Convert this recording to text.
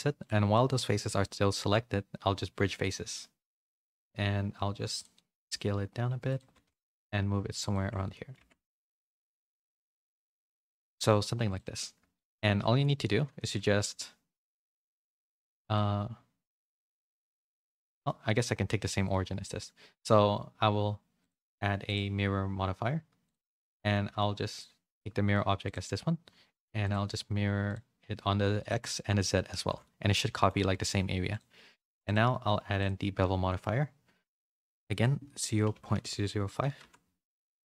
it. And while those faces are still selected, I'll just bridge faces. And I'll just scale it down a bit and move it somewhere around here. So something like this. And all you need to do is you just, I guess I can take the same origin as this. So I will add a mirror modifier, and I'll just take the mirror object as this one, and I'll just mirror it on the X and the Z as well. And it should copy like the same area. And now I'll add in the bevel modifier. Again, 0.005.